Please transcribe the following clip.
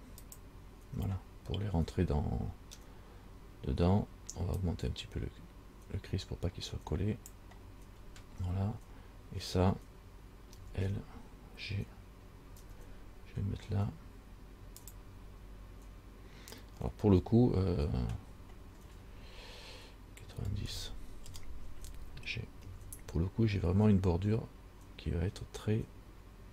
Voilà, pour les rentrer dedans, on va augmenter un petit peu le crisp pour pas qu'il soit collé. Voilà, et ça, L, G, je vais le mettre là. Alors pour le coup, 90 G. Pour le coup, j'ai vraiment une bordure qui va être très